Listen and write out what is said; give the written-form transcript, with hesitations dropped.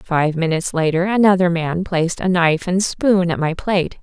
5 minutes later, another man placed a knife and spoon at my plate.